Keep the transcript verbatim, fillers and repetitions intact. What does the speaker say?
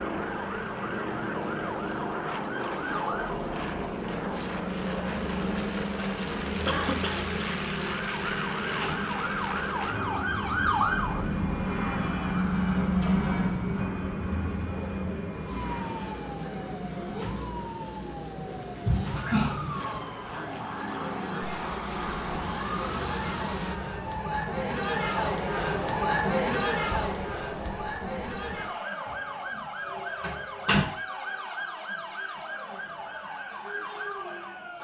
(no speech)